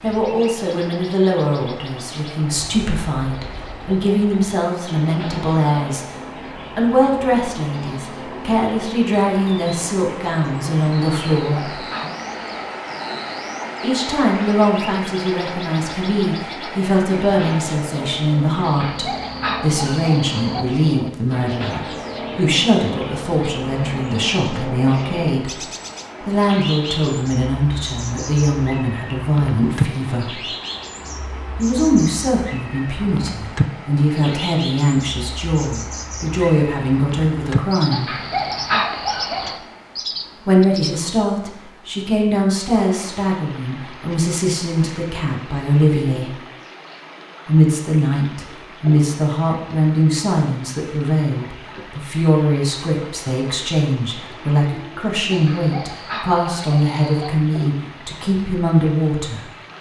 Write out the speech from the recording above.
There were also women of the lower orders looking stupefied and giving themselves lamentable airs, and well-dressed ladies carelessly dragging their silk gowns along the floor. Each time Laurent fancied he recognized Camille, he felt a burning sensation in the heart. This arrangement relieved the murderer, who shuddered at the thought of entering the shop in the arcade. The landlord told him in an undertone that the young woman had a violent fever. He was almost certain of impunity, and he felt heavy, anxious joy, the joy of having got over the crime. When ready to start, she came downstairs staggering and was assisted into the cab by Olivier. Amidst the night, amidst the heart-rending silence that prevailed, the furious grips they exchanged were like a crushing weight cast on the head of Camille to keep him under water.